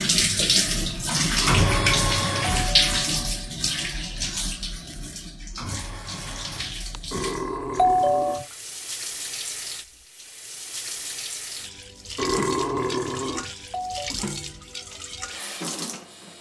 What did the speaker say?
(no speech)